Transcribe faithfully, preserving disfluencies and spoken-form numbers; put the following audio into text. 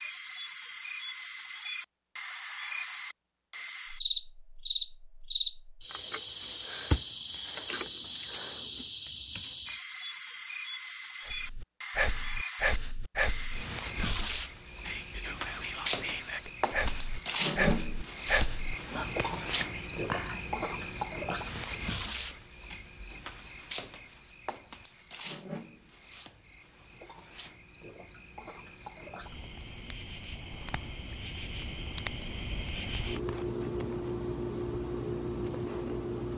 (no speech)